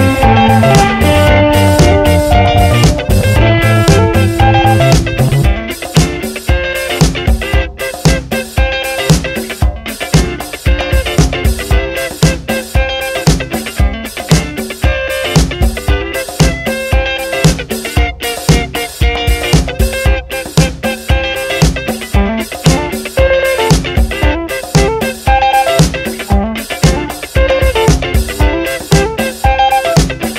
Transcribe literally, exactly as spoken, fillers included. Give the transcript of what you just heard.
(no speech)